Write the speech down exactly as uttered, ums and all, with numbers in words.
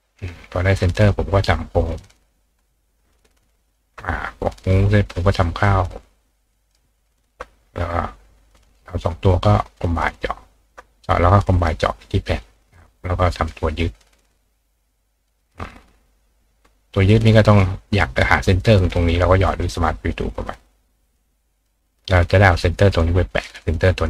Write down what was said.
พอได้เซนเตอร์ผมก็สั่งโฟมอ่าบอกงูเสร็จผมก็ทำข้าวแล้วก็เอาสองตัวก็คอมไบน์เจาะเจาะแล้วก็คอมไบน์เจาะที่แผ่นแล้วก็ทำตัวยึดตัวยึดนี่ก็ต้องอยากจะหาเซนเตอร์ตรงนี้เราก็หยอดด้วยสมาร์ทฟิวทูเข้าไปเราจะได้เอาเซนเตอร์ตรงนี้ไปแปะเซนเตอร์ตัว